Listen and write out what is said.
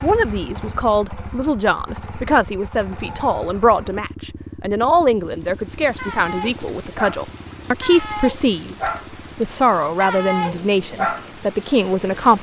One of these was called Little John, because he was 7 feet tall and broad to match, and in all England there could scarce be found his equal with the cudgel. The Marquis perceived, with sorrow rather than indignation, that the king was an accomplice